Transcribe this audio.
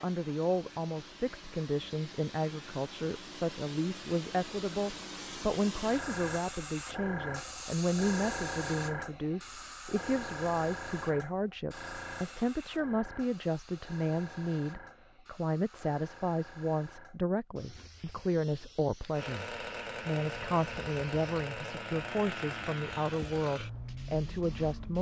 under the old, almost fixed conditions in agriculture, such a lease was equitable, but when prices are rapidly changing and when new methods are being introduced, it gives rise to great hardships. As temperature must be adjusted to man's need, climate satisfies wants directly, in clearness or pleasure. Man is constantly endeavoring to secure forces from the outer world and to adjust